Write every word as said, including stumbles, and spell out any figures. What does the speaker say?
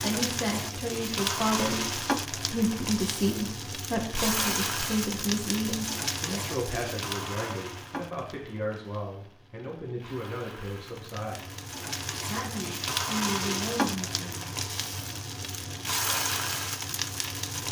And with that, Toya will follow into the scene. But that's what is misleading. Natural path that we're driving, about fifty yards long, and opened into another pit of some size. Happening.